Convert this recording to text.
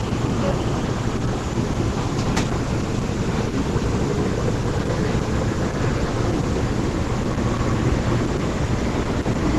(no speech)